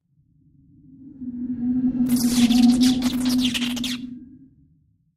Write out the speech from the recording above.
(no speech)